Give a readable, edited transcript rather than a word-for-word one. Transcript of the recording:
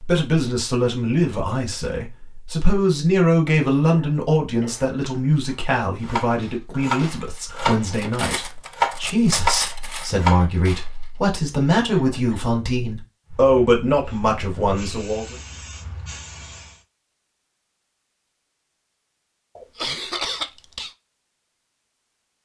Better business to let him live, I say. Suppose Nero gave a London audience that little musicale he provided at Queen Elizabeth's Wednesday night. Jesus, said Marguerite. What is the matter with you, Fantine? Oh, but not much of one, Sir Walter.